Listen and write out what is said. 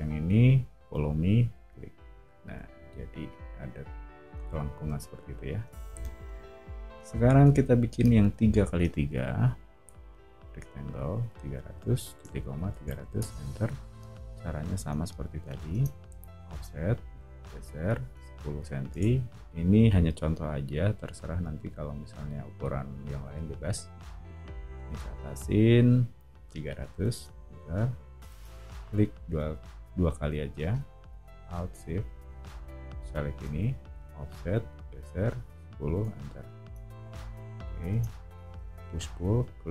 yang ini follow me, klik. Nah, jadi ada kelengkungan seperti itu ya. Sekarang kita bikin yang 3x3 rectangle 300, titik koma 300, enter. Caranya sama seperti tadi, offset, geser 10 cm. Ini hanya contoh aja, terserah nanti kalau misalnya ukuran yang lain bebas. Ini ke atasin 300, bentar. Klik dua kali aja, Alt Shift, select ini, offset, geser 10, enter. Oke, push pull.